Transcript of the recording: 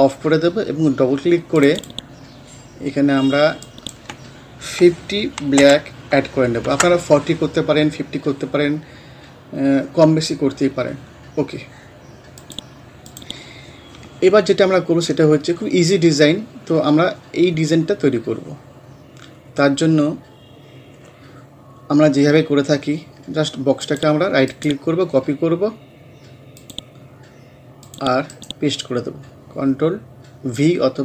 Of করে দেব এবং double click করে এখানে আমরা 50 ব্ল্যাক অ্যাড করে নেব। আপনারা 40 করতে পারেন, 50 করতে পারেন, কম বেশি করতেই পারেন। ওকে, এবার যেটা আমরা করব সেটা হচ্ছে খুব ইজি ডিজাইন। তো আমরা এই ডিজাইনটা তৈরি করব। তার জন্য আমরা যেভাবে করে থাকি, জাস্ট বক্সটাকে আমরা রাইট ক্লিক করব, কপি করব আর পেস্ট করে দেব, কন্ট্রোল V অথবা